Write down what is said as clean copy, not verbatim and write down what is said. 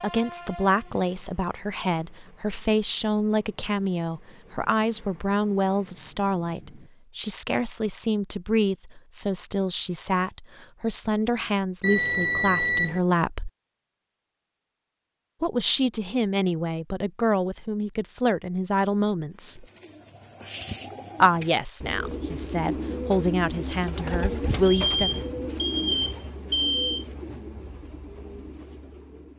Against the black lace about her head her face shone like a cameo, her eyes were brown wells of starlight. She scarcely seemed to breathe, so still she sat, her slender hands loosely clasped in her lap. What was she to him, anyway, but a girl with whom he could flirt in his idle moments? "Ah, yes, now," he said, holding out his hand to her. "Will you step